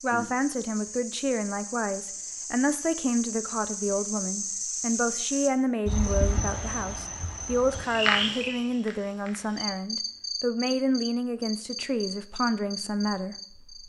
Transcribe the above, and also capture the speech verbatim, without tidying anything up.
Ralph answered him with good cheer in like wise, and thus they came to the cot of the old woman, and both she and the maiden were without the house, the old carline hithering and thithering on some errand, the maiden leaning against a tree as if pondering some matter.